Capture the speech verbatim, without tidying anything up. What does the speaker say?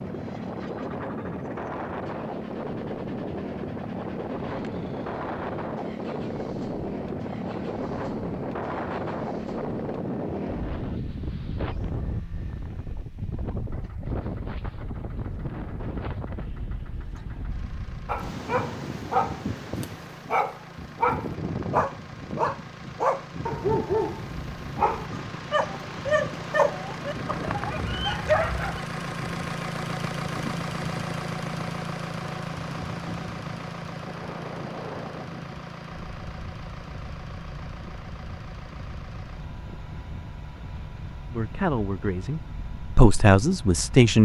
Where cattle were grazing, post houses with station